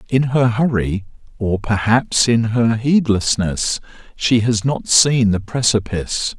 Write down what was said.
In her hurry, or perhaps in her heedlessness, she has not seen the precipice.